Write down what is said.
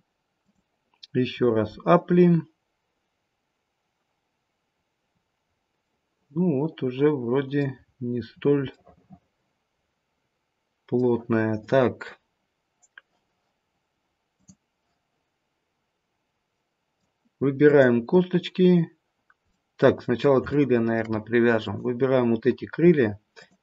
Еще раз apply. Ну вот уже вроде не столь плотная. Так. Выбираем косточки. Так, сначала крылья, наверное, привяжем. Выбираем вот эти крылья.